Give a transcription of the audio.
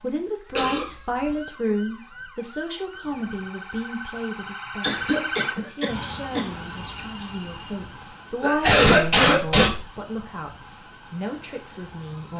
Within the bright, firelit room, the social comedy was being played at its best, but here surely was tragedy or fate. The wise are reasonable, but look out. No tricks with me.